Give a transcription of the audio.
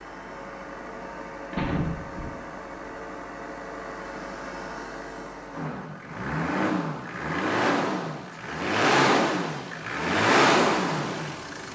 (no speech)